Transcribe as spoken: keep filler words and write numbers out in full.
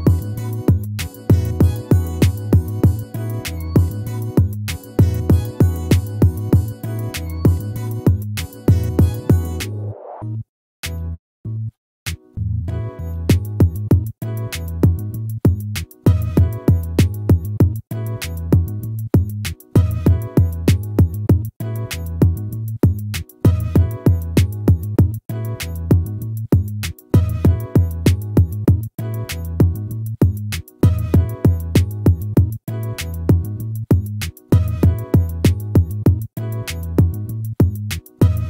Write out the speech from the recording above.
(no speech)